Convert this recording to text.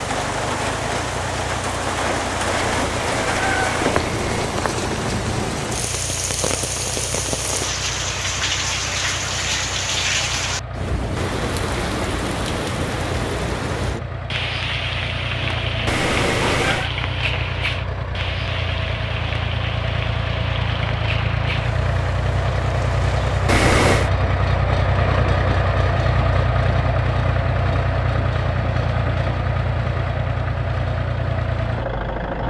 (no speech)